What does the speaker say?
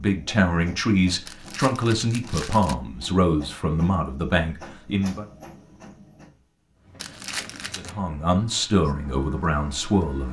Big towering trees, trunkless Nipa palms, rose from the mud of the bank that hung unstirring over the brown swirl of